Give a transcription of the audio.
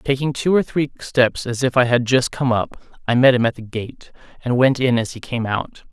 Taking 2 or 3 steps as if I had just come up, I met him at the gate, and went in as he came out.